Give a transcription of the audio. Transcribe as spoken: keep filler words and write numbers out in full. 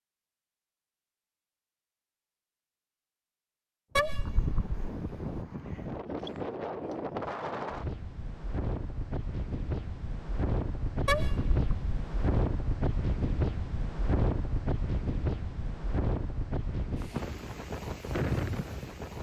(no speech)